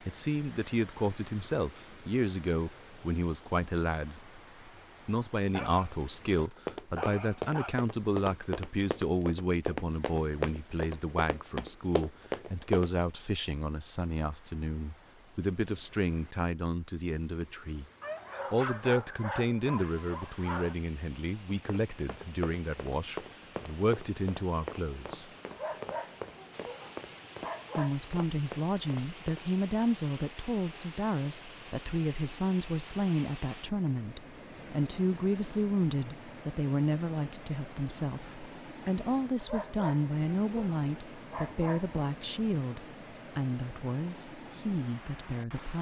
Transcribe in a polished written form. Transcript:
It seemed that he had caught it himself years ago when he was quite a lad. Not by any art or skill, but by that unaccountable luck that appears to always wait upon a boy when he plays the wag from school and goes out fishing on a sunny afternoon, with a bit of string tied on to the end of a tree. All the dirt contained in the river between Reading and Hendley we collected during that wash and worked it into our clothes. When was come to his lodging, there came a damsel that told Sir Darras that 3 of his sons were slain at that tournament, and 2 grievously wounded, that they were never like to help themselves. And all this was done by a noble knight that bare the black shield, and that was he that bare the